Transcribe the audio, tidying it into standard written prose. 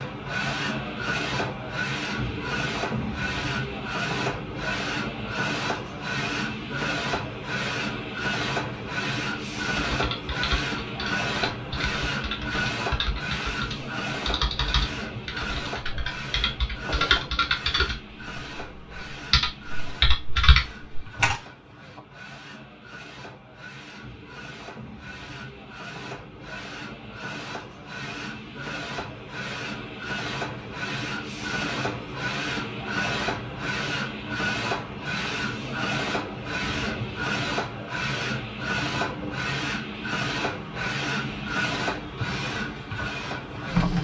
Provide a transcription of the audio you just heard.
(no speech)